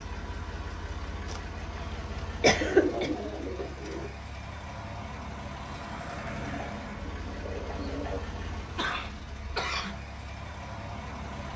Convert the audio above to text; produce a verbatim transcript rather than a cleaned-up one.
(no speech)